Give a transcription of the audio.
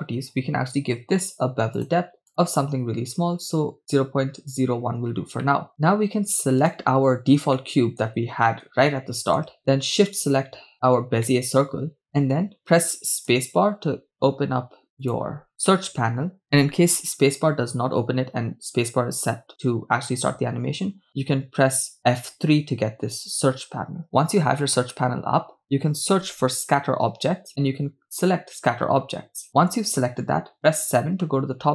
we can actually give this a bevel depth of something really small, so 0.01 will do for now. Now we can select our default cube that we had right at the start, then shift select our Bezier circle, and then press spacebar to open up your search panel. And in case spacebar does not open it and spacebar is set to actually start the animation, you can press F3 to get this search panel. Once you have your search panel up, you can search for scatter objects and you can select scatter objects. Once you've selected that, press 7 to go to the top